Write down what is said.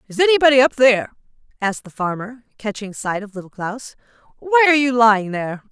"Is anybody up there?" asked the farmer, catching sight of Little Klaus. "Why are you lying there?